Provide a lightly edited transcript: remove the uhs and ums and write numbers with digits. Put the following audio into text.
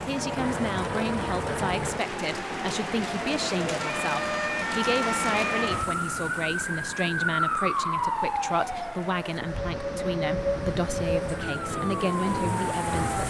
Here she comes now, bringing help as I expected. I should think he'd be ashamed of himself. He gave a sigh of relief when he saw Grace and the strange man approaching at a quick trot, the wagon and plank between them, the dossier of the case, and again went over the evidence that